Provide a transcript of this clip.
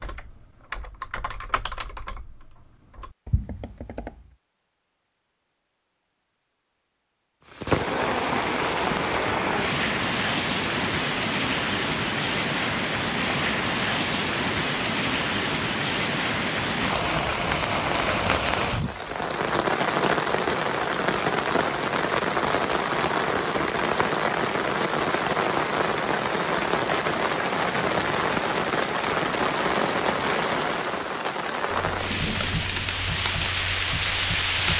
(no speech)